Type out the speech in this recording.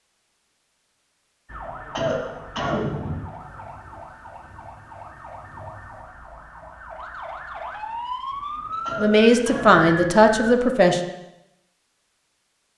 I'm amazed to find the touch of the profession